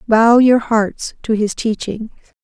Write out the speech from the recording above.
Bow your hearts to his teachings.